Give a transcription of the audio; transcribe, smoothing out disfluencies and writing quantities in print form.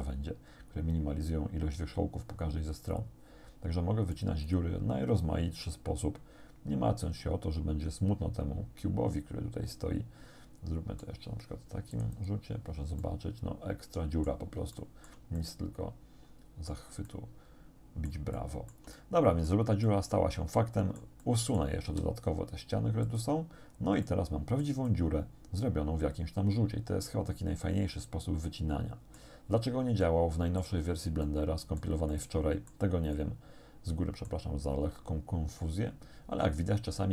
narzędzie, które minimalizują ilość wierzchołków po każdej ze stron. Także mogę wycinać dziury w najrozmaitszy sposób, nie martwiąc się o to, że będzie smutno temu cube'owi, który tutaj stoi. Zróbmy to jeszcze na przykład w takim rzucie, proszę zobaczyć, no ekstra dziura po prostu, nic tylko zachwytu, bić brawo. Dobra, więc żeby ta dziura stała się faktem, usunę jeszcze dodatkowo te ściany, które tu są, no i teraz mam prawdziwą dziurę zrobioną w jakimś tam rzucie i to jest chyba taki najfajniejszy sposób wycinania. Dlaczego nie działał w najnowszej wersji Blendera, skompilowanej wczoraj, tego nie wiem. Z góry przepraszam za lekką konfuzję, ale jak widać czasami